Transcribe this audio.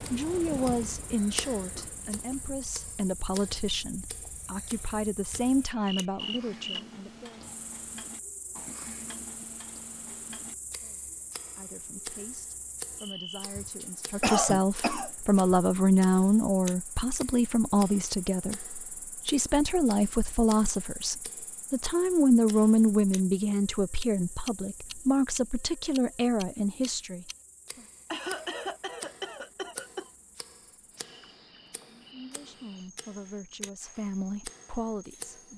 Julia was, in short, an empress and a politician, occupied at the same time about literature and affairs, either from taste, from a desire to instruct herself, from a love of renown, or possibly from all these together. She spent her life with philosophers. The time when the Roman women began to appear in public marks a particular era in history. English home of a virtuous family, qualities